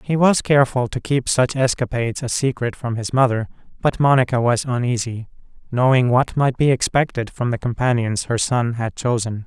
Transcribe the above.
He was careful to keep such escapades a secret from his mother, but Monica was uneasy, knowing what might be expected from the companions her son had chosen.